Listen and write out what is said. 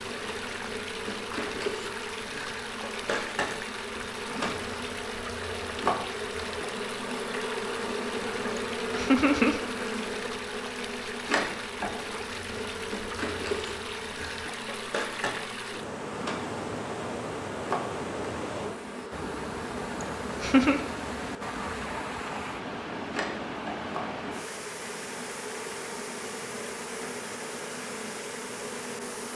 (no speech)